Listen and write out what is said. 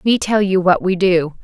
Me tell you what we do.